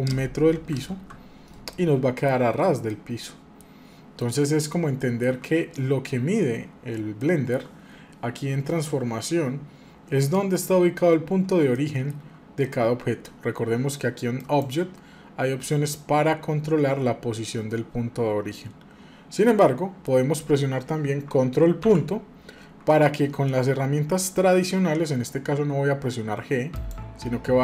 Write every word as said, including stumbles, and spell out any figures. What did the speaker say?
un metro del piso y nos va a quedar a ras del piso. Entonces es como entender que lo que mide el Blender aquí en transformación es donde está ubicado el punto de origen de cada objeto. Recordemos que aquí en Object hay opciones para controlar la posición del punto de origen. Sin embargo, podemos presionar también Control Punto para que con las herramientas tradicionales, en este caso no voy a presionar G, sino que voy a